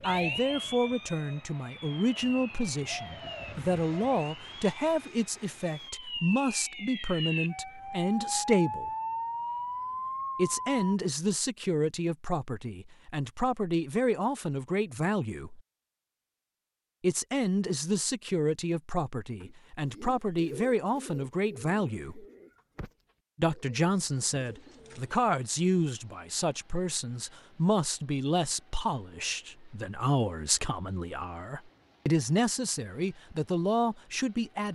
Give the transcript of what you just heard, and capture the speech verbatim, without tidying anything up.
I therefore return to my original position that a law, to have its effect, must be permanent and stable. Its end is the security of property, and property very often of great value. Its end is the security of property, and property very often of great value. Doctor Johnson said, "The cards used by such persons must be less polished than ours commonly are. It is necessary that the law should be adequate